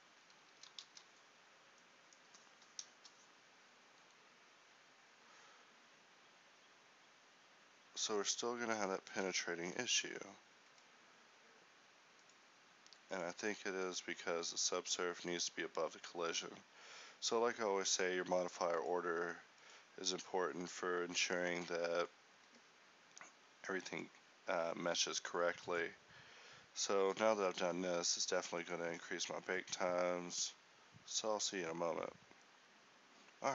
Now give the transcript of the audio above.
So we're still going to have that penetrating issue. And I think it is because the subsurf needs to be above the collision. So like I always say, your modifier order is important for ensuring that everything meshes correctly. So now that I've done this, it's definitely going to increase my bake times. So I'll see you in a moment.